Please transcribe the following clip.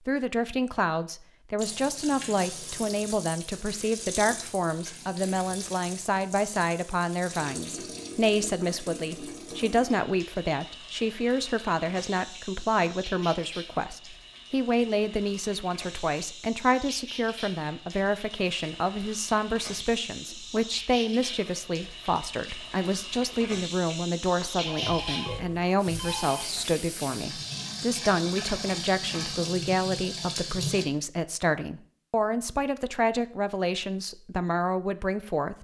Through the drifting clouds, there was just enough light to enable them to perceive the dark forms of the melons lying side by side upon their vines. "Nay," said Miss Woodley, "she does not weep for that. She fears her father has not complied with her mother's request. He waylaid the nieces once or twice, and tried to secure from them a verification of his somber suspicions, which they mischievously fostered. I was just leaving the room when the door suddenly opened, and Naomi herself stood before me. This done, we took an objection to the legality of the proceedings at starting. For in spite of the tragic revelations the morrow would bring forth,